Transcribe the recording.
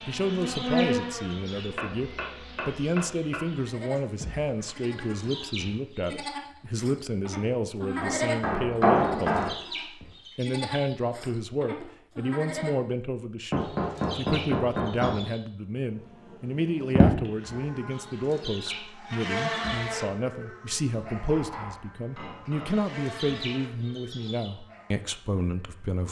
He showed no surprise at seeing another figure, but the unsteady fingers of one of his hands strayed to his lips as he looked at it. His lips and his nails were of the same pale red color. And then the hand dropped to his work, and he once more bent over the shoe. He quickly brought them down and handed them in, and immediately afterwards leaned against the doorpost, knitting, and saw nothing. You see how composed he has become, and you cannot be afraid to leave him with me now. Exponent of piano